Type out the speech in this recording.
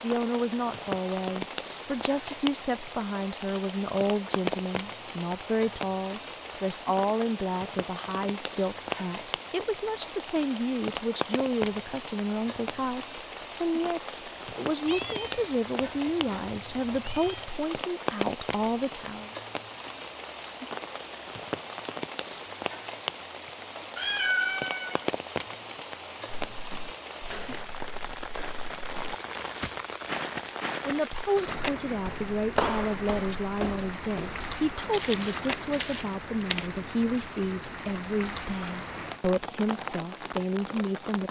The owner was not far away, for just a few steps behind her was an old gentleman, not very tall, dressed all in black with a high silk hat. It was much the same view to which Julia was accustomed in her uncle's house, and yet it was looking at the river with new eyes to have the poet pointing out all the tower. When the poet pointed out the great pile of letters lying on his desk, he told them that this was about the number that he received every day. The poet himself standing to meet them with